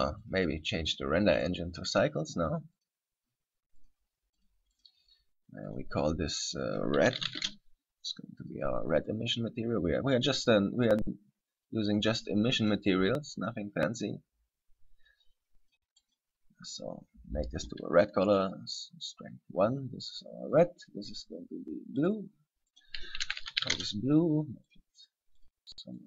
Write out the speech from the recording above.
maybe change the render engine to cycles now. And we call this red. It's going to be our red emission material. We are just we are using just emission materials, nothing fancy. So make this to a red color, strength 1. This is our red. This is going to be blue. Call this blue. Make it some